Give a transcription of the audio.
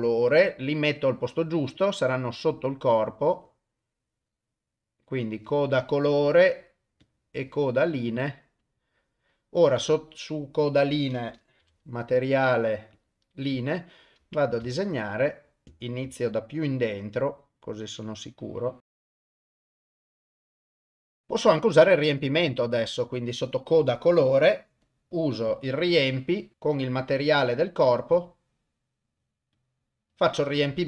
colore, li metto al posto giusto, saranno sotto il corpo, quindi coda colore e codaline. Ora su codaline, materiale, linee, vado a disegnare, inizio da più in dentro, così sono sicuro. Posso anche usare il riempimento adesso, quindi sotto coda colore uso il riempi con il materiale del corpo, faccio il riempimento